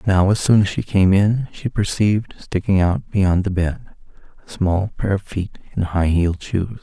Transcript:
Now, as soon as she came in, she perceived, sticking out beyond the bed, a small pair of feet in high-heeled shoes.